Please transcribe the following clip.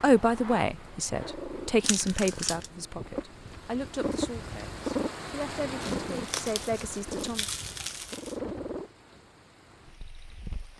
"Oh, by the way," he said, taking some papers out of his pocket. I looked up the Saul case. He left everything to me, save legacies to Thomas.